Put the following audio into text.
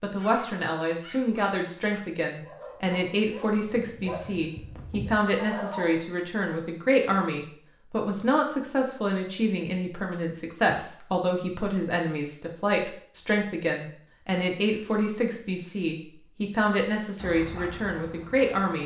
But the Western allies soon gathered strength again, and in 846 BC, he found it necessary to return with a great army, but was not successful in achieving any permanent success, although he put his enemies to flight. Strength again, and in 846 BC, he found it necessary to return with a great army,